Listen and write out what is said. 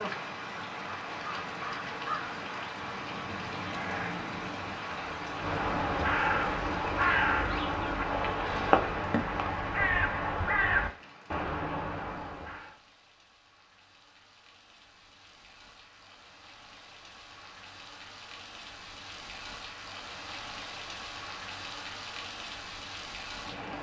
(no speech)